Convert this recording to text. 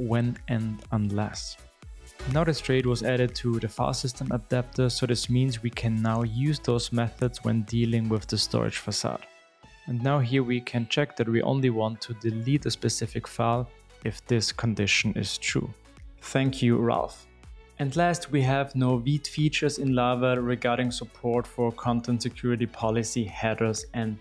when and unless. Now this trait was added to the file system adapter, so this means we can now use those methods when dealing with the storage facade. And now here we can check that we only want to delete a specific file if this condition is true. Thank you, Ralph. And last, we have no Vite features in Laravel regarding support for content security policy headers and